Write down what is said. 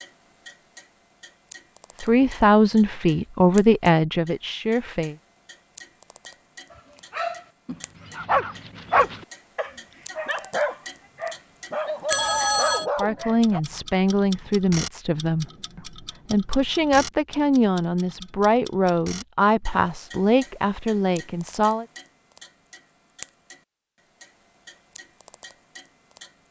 3,000 feet over the edge of its sheer face. Sparkling and spangling through the midst of them. And pushing up the cañon on this bright road, I passed lake after lake in solid.